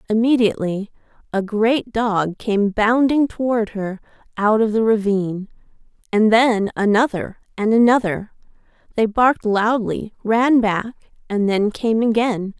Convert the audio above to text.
Immediately, a great dog came bounding toward her out of the ravine, and then another and another. They barked loudly, ran back, and then came again,